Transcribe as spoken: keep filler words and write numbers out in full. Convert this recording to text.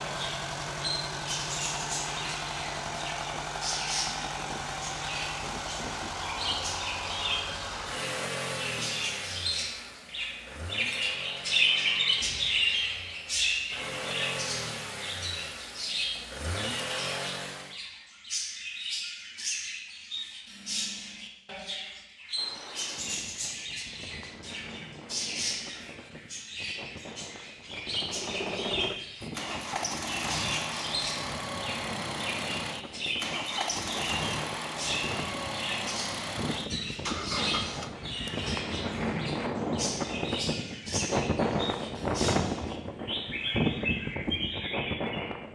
(no speech)